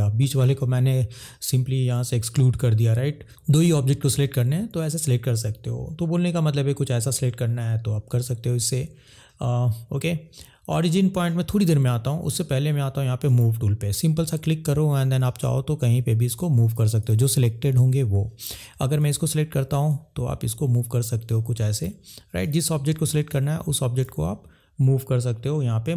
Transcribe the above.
बीच वाले को मैंने सिंपली यहाँ से एक्सक्लूड कर दिया, राइट। 2 ही ऑब्जेक्ट को सिलेक्ट करने हैं तो ऐसे सिलेक्ट कर सकते हो। तो बोलने का मतलब है कुछ ऐसा सिलेक्ट करना है तो आप कर सकते हो इससे। ओके, ऑरिजिन पॉइंट में थोड़ी देर में आता हूँ, उससे पहले मैं आता हूँ यहाँ पे मूव टूल पे। सिंपल सा क्लिक करो एंड देन आप चाहो तो कहीं पे भी इसको मूव कर सकते हो, जो सिलेक्टेड होंगे वो। अगर मैं इसको सिलेक्ट करता हूँ तो आप इसको मूव कर सकते हो कुछ ऐसे, राइट। जिस ऑब्जेक्ट को सिलेक्ट करना है उस ऑब्जेक्ट को आप मूव कर सकते हो यहाँ पे